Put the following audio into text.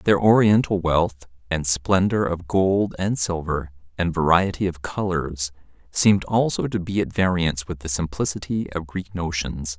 Their oriental wealth and splendor of gold and silver and variety of colors seemed also to be at variance with the simplicity of Greek notions.